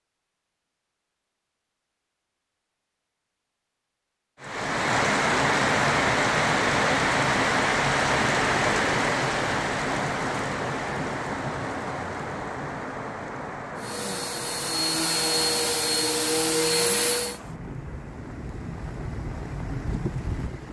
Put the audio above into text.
(no speech)